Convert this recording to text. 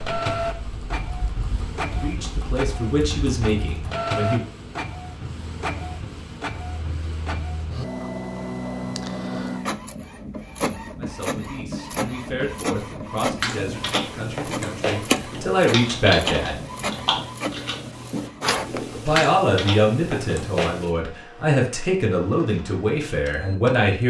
reached the place for which he was making when he... myself a beast, and we fared forth and crossed the desert from country to country until I reached Baghdad. By Allah the Omnipotent, O my Lord, I have taken a loathing to wayfare, and when I hear